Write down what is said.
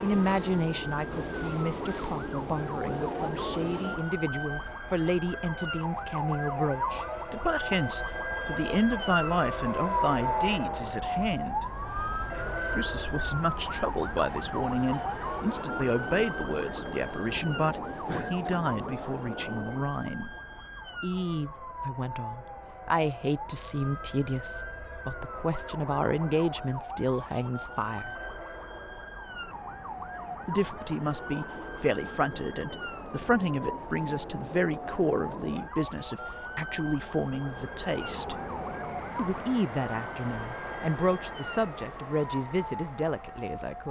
In imagination I could see Mr. Parker bartering with some shady individual for Lady Enterdean's cameo brooch. Depart hence, for the end of thy life and of thy deeds is at hand. Drusus was much troubled by this warning, and instantly obeyed the words of the apparition, but he died before reaching the Rhine. Eve, I went on, I hate to seem tedious, but the question of our engagement still hangs fire. The difficulty must be fairly fronted, and the fronting of it brings us to the very core of the business of actually forming the taste. With Eve that afternoon, and broached the subject of Reggie's visit as delicately as I could.